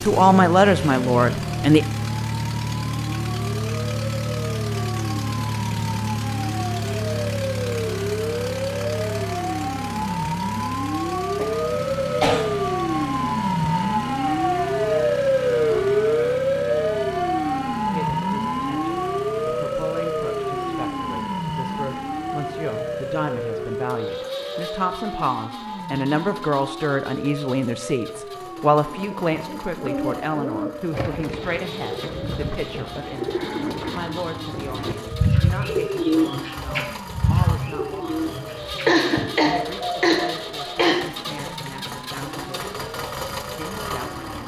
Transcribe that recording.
To all my letters, my lord, and the... Monsieur, the diamond has been valued. Miss Thompson paused, and a number of girls stirred uneasily in their seats, while a few glanced quickly toward Eleanor, who was looking straight ahead with a picture of innocence. My lord, to the audience, do not take the view on yourself. All is not lost. They reached the place where